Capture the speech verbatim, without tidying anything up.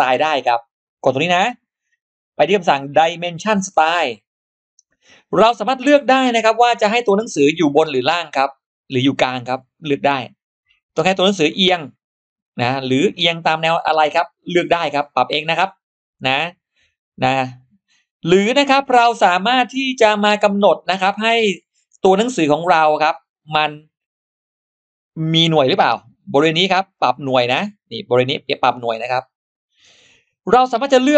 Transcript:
style ได้ครับกดตรงนี้นะไปที่คำสั่ง dimension style เราสามารถเลือกได้นะครับว่าจะให้ตัวหนังสืออยู่บนหรือล่างครับหรืออยู่กลางครับเลือกได้ต้องให้ตัวหนังสือเอียงนะหรือเอียงตามแนวอะไรครับเลือกได้ครับปรับเองนะครับนะนะหรือนะครับเราสามารถที่จะมากำหนดนะครับให้ตัวหนังสือของเราครับมันมีหน่วยหรือเปล่าบริเวณนี้ครับปรับหน่วยนะนี่บริเวณนี้ปรับหน่วยนะครับเราสามารถจะเลือก